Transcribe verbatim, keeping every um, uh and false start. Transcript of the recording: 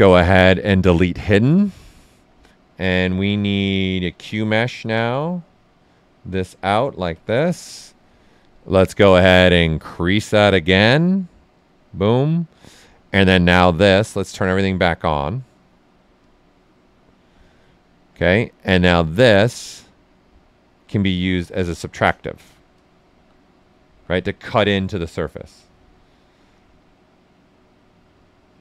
go ahead and delete hidden. And we need a Q mesh now. This out like this. Let's go ahead and increase that again. Boom. And then now this, let's turn everything back on. Okay, and now this can be used as a subtractive, right, to cut into the surface.